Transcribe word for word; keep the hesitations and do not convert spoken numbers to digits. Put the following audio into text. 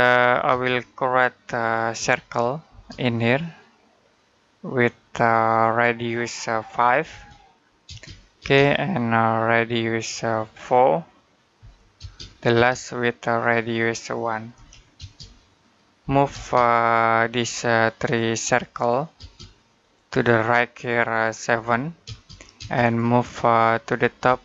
Uh, I will create a circle in here with uh, radius uh, five, okay, and uh, radius uh, four, the last with uh, radius one. Move uh, this uh, three circle to the right here uh, seven, and move uh, to the top